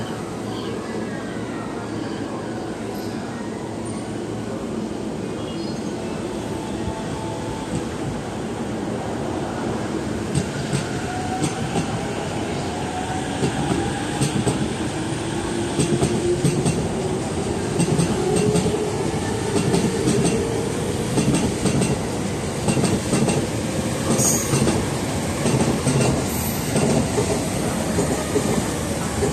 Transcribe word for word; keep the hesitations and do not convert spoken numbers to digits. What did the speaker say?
(no speech)